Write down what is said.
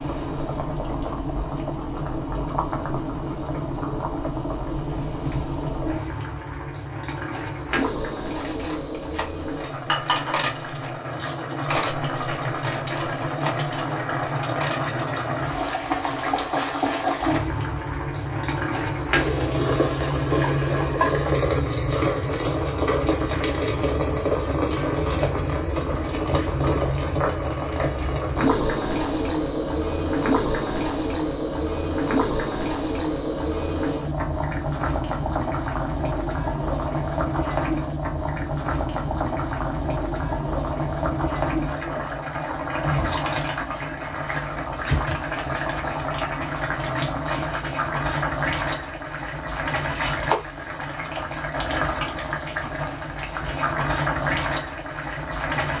(no speech)